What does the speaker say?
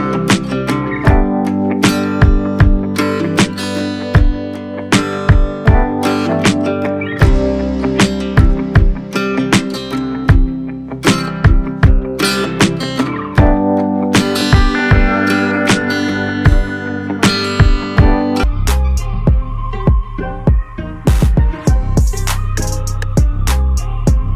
(no speech)